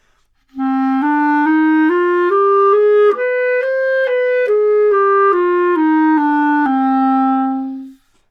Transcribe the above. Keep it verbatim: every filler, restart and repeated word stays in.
(no speech)